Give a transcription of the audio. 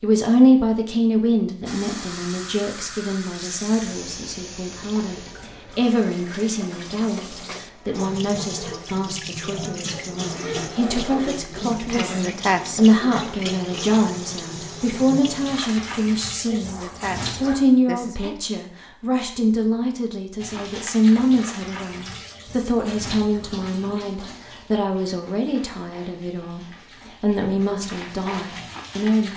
It was only by the keener wind that met them and the jerks given by the side horses who pulled harder, ever increasing their gallop, that one noticed how fast the trooper was flying. He took off its cloth hat, and the hut gave out a jarring sound. Before Natasha had finished singing, the 14-year-old Petya rushed in delightedly to say that some mummers had arrived. The thought has come into my mind that I was already tired of it all, and that we must all die. And